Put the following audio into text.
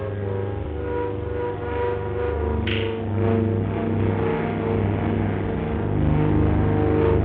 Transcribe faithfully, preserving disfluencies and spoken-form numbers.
(no speech)